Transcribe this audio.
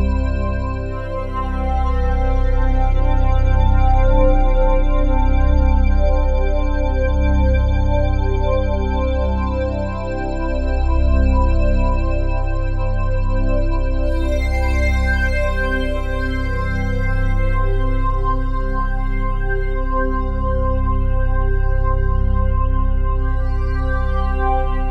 (no speech)